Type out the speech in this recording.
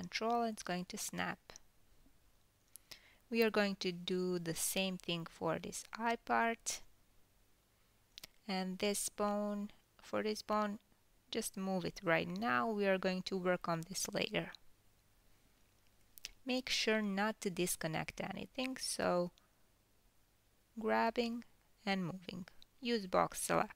control, it's going to snap. We are going to do the same thing for this eye part. And this bone, for this bone, just move it right now. We are going to work on this later. Make sure not to disconnect anything, so grabbing and moving. Use box select.